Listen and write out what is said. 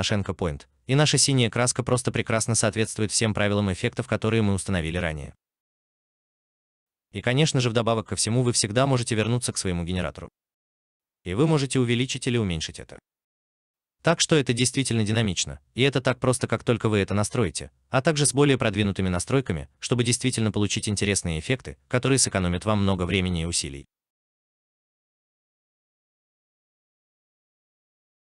Enco Point, и наша синяя краска просто прекрасно соответствует всем правилам эффектов, которые мы установили ранее. И конечно же, вдобавок ко всему, вы всегда можете вернуться к своему генератору. И вы можете увеличить или уменьшить это. Так что это действительно динамично, и это так просто, как только вы это настроите, а также с более продвинутыми настройками, чтобы действительно получить интересные эффекты, которые сэкономят вам много времени и усилий.